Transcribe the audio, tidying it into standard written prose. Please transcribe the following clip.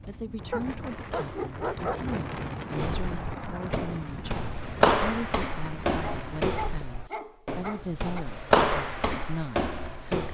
As they returned toward the castle, continuing Mizra's origin nature, always was satisfied with what it has, ever desirous of what it has not, so